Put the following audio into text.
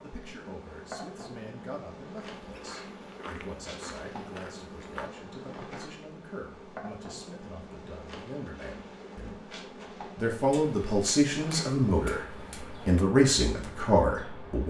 The picture over, Smith's man got up and left the place. And once outside, he glanced at his watch and took up a position on the curb, went to Smith and off the gun of the younger man. There followed the pulsations of a motor and the racing of a car.